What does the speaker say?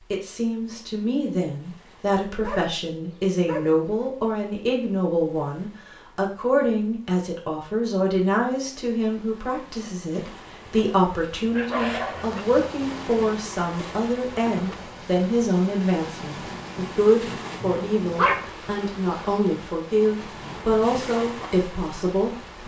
It seems to me, then, that a profession is a noble or an ignoble one, according as it offers or denies to him who practises it the opportunity of working for some other end than his own advancement, for good, for evil, and not only for give, but also, if possible,